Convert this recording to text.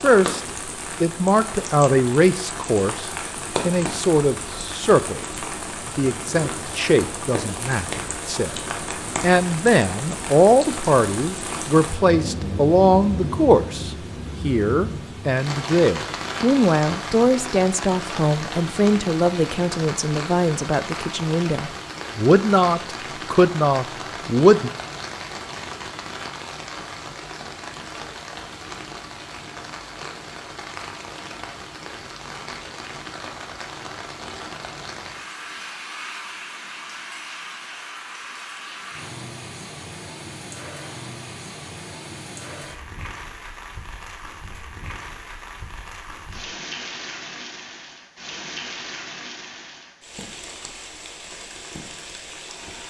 First, it marked out a race course in a sort of circle. The exact shape doesn't matter, it said. And then all the parties were placed along the course, here and there. Meanwhile, Doris danced off home and framed her lovely countenance in the vines about the kitchen window. Would not, could not, wouldn't.